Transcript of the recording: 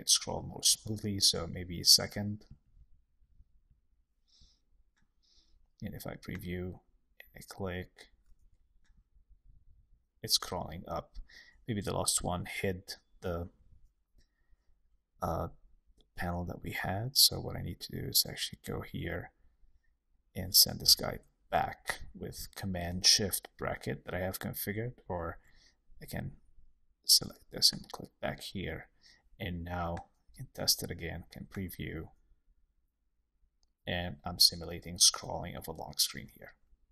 scroll more smoothly, so maybe a second. And if I preview and I click, it's scrolling up. Maybe the last one hid the panel that we had. So what I need to do is actually go here and send this guy back with Command-Shift bracket that I have configured, or I can select this and click back here, and now I can test it again, can preview, and I'm simulating scrolling of a long screen here.